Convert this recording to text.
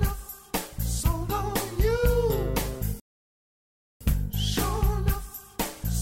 (no speech)